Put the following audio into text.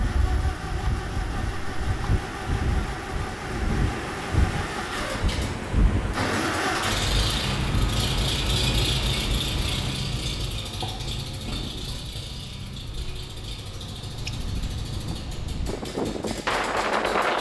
(no speech)